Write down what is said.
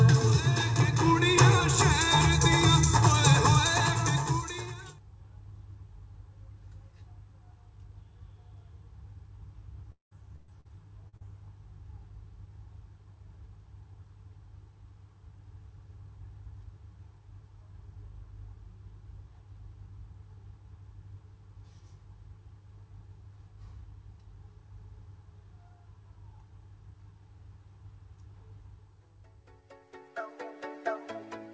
(no speech)